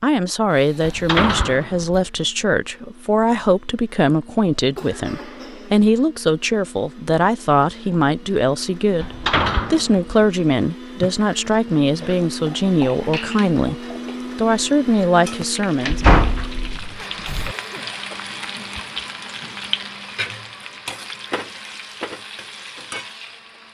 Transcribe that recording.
I am sorry that your minister has left his church, for I hope to become acquainted with him, and he looked so cheerful that I thought he might do Elsie good. This new clergyman does not strike me as being so genial or kindly, though I certainly like his sermons.